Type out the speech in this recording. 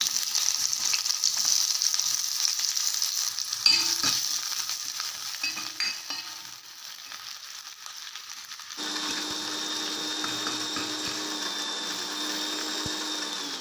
(no speech)